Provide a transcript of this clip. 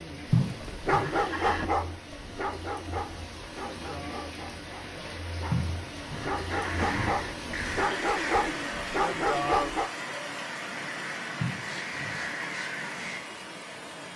(no speech)